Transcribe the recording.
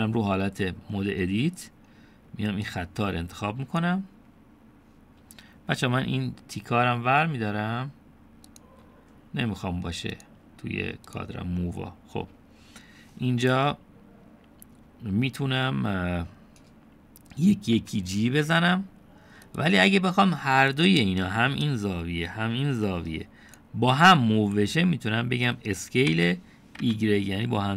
رو حالت مود ادیت میام این خطا رو انتخاب میکنم. بچه من این تیکارم ور میدارم، نمیخوام باشه توی کادرم مووا. خب اینجا میتونم یکی جی بزنم، ولی اگه بخوام هر دوی اینا، هم این زاویه هم این زاویه با هم موو بشه، میتونم بگم اسکیل ایگرگ، یعنی با هم